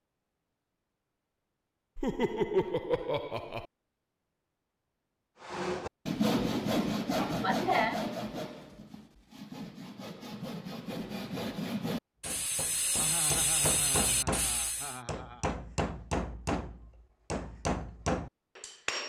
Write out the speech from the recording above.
(no speech)